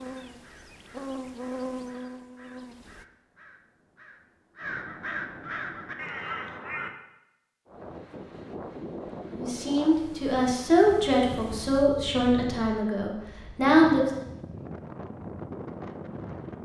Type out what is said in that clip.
Seemed to us so dreadful so short a time ago. Now looks